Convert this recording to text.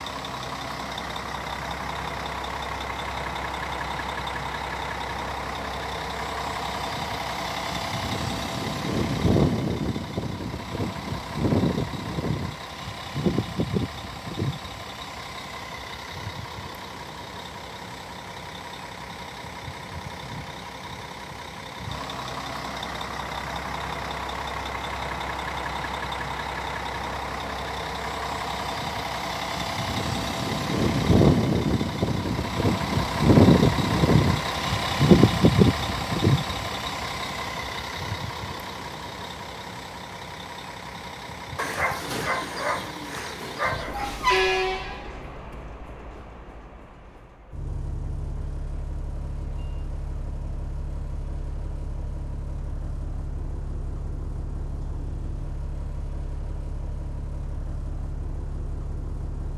(no speech)